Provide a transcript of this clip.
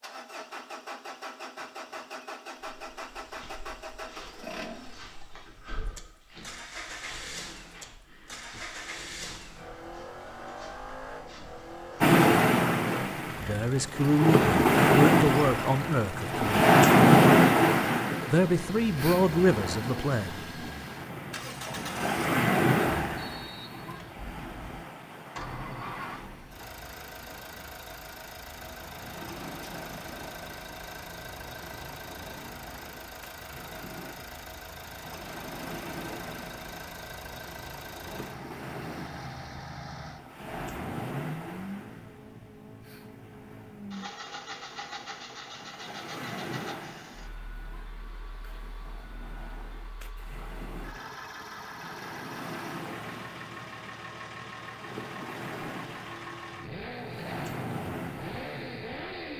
There is Kururuka doing the work on Urk of Kururuka. There be 3 broad rivers of the plain.